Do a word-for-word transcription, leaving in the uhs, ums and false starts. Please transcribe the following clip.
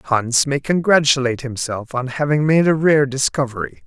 Hans may congratulate himself on having made a rare discovery.